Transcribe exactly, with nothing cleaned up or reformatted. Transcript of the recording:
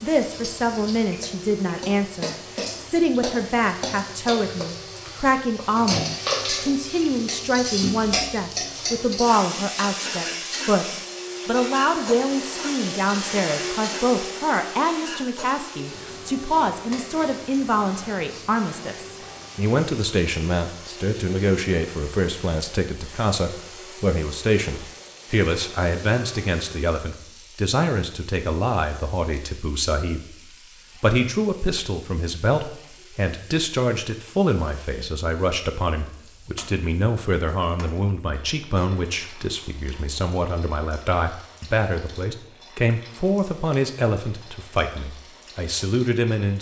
This for several minutes she did not answer, sitting with her back half toward me, cracking almonds, continually striking one step with the ball of her outstretched foot. But a loud wailing scream downstairs caused both her and Mister McCaskey to pause in a sort of involuntary armistice. He went to the station master to negotiate for a first-class ticket to Casa, where he was stationed. Fearless, I advanced against the elephant, desirous to take alive the haughty Tippoo Sahib. But he drew a pistol from his belt and discharged it full in my face as I rushed upon him, which did me no further harm than wound my cheekbone, which disfigures me somewhat under my left eye, batter the place, came forth upon his elephant to fight me. I saluted him and